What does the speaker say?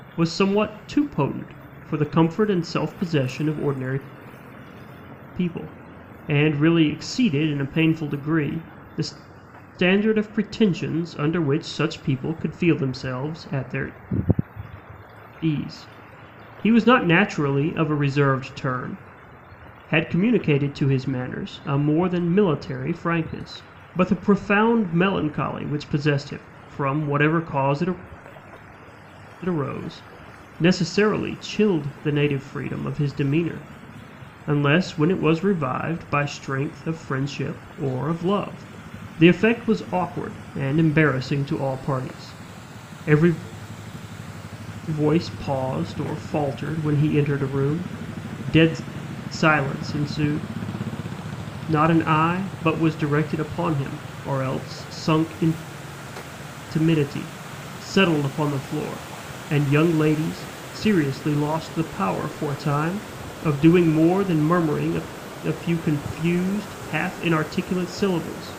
was somewhat too potent for the comfort and self-possession of ordinary people, and really exceeded in a painful degree the standard of pretensions under which such people could feel themselves at their ease. He was not naturally of a reserved turn, had communicated to his manners a more than military frankness, but the profound melancholy which possessed him, from whatever cause it arose, necessarily chilled the native freedom of his demeanor, unless when it was revived by strength of friendship or of love. The effect was awkward and embarrassing to all parties. Every voice paused or faltered when he entered a room. Dead silence ensued. Not an eye but was directed upon him, or else sunk in timidity, settled upon the floor, and young ladies seriously lost the power for a time of doing more than murmuring a few confused, half-inarticulate syllables,